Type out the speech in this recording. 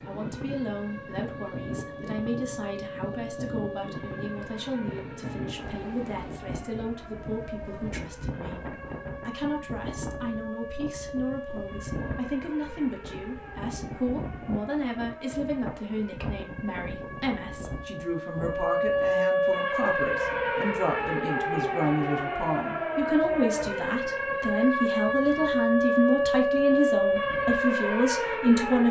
I want to be alone without worries that I may decide how best to go about earning what I shall need to finish paying the debts I still owe to the poor people who trusted me. I cannot rest, I know no peace nor repose. I think of nothing but you, S, who, more than ever, is living up to her nickname, Mary, MS. She drew from her pocket a handful of coppers and dropped them into his grimy little palm. You can always do that. Then he held the little hand even more tightly in his own. It reveals into one